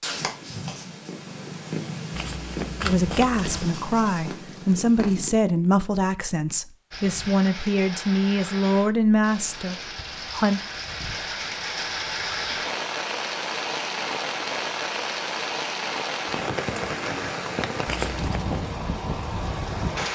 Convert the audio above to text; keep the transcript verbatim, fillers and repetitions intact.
There was a gasp and a cry, and somebody said in muffled accents, "This one appeared to me as lord and master. Hunt."